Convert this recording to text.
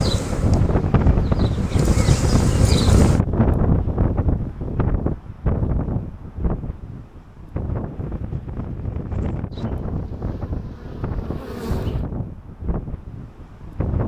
(no speech)